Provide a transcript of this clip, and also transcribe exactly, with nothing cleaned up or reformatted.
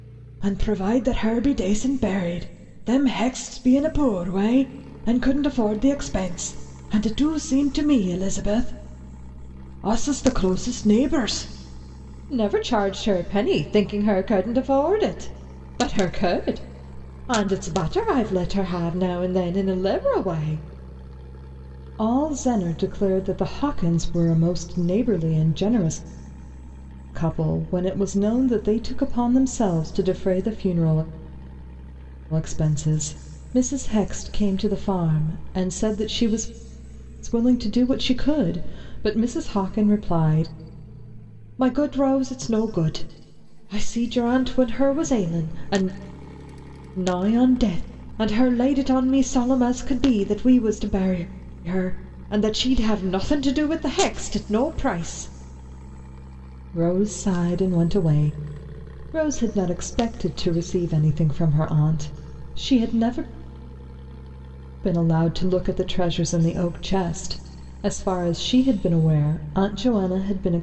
And provide that her be dacent buried, them Hexts be in a poor way, and couldn't afford the expense, and it do seem to me, Elizabeth, us is the closest neighbours. Never charged her a penny, thinking her couldn't afford it. But her could. And it's butter I've let her have now and then in a liberal way. All Zennor declared that the Hawkins were a most neighbourly and generous couple when it was known that they took upon themselves to defray the funeral expenses. Missus Hext came to the farm and said that she was willing to do what she could, but Missus Hawkin replied, "My good Rose, it's no good. I seed your aunt when her was ailing, and nigh on death, and her laid it on me solemn as could be that we was to bury her, and that she'd have nothing to do with the Hext at no price." Rose sighed and went away. Rose had not expected to receive anything from her aunt. She had never been allowed to look at the treasures in the oak chest. As far as she had been aware, Aunt Joanna had been